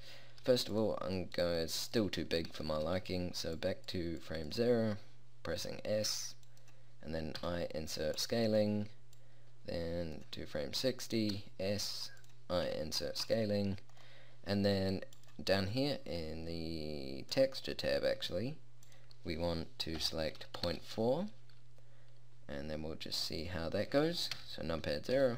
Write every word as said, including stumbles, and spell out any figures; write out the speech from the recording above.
First of all, I'm going, it's still too big for my liking, so back to frame zero, pressing S, and then I insert scaling, then to frame sixty, S, I insert scaling, and then down here in the texture tab actually, we want to select zero point four, and then we'll just see how that goes. So numpad zero,